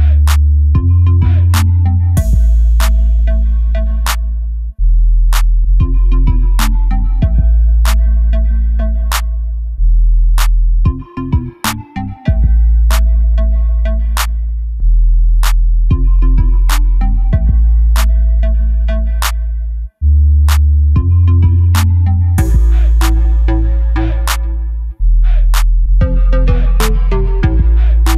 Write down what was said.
(no speech)